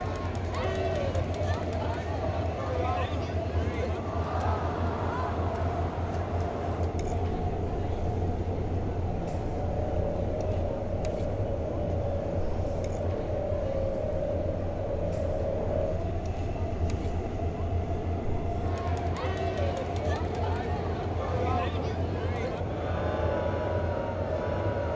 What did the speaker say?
(no speech)